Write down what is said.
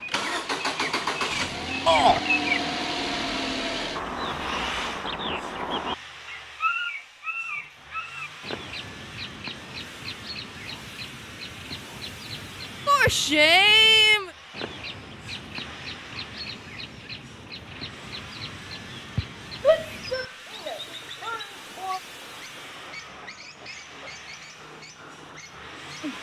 For shame!